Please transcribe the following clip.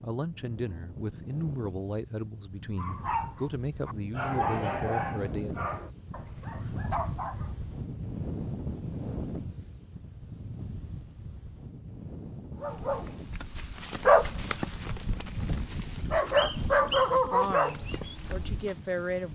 A lunch and dinner, with innumerable light edibles between, go to make up the usual bill of fare for a day at farms, or to give fair rate of